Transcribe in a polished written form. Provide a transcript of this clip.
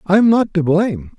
I'm not to blame.